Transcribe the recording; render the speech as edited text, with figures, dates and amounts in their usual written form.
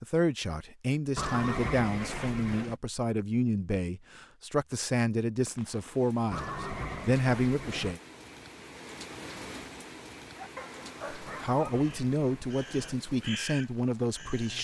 The third shot, aimed this time at the downs forming the upper side of Union Bay, struck the sand at a distance of 4 miles, then having ricocheted. How are we to know to what distance we can send one of those pretty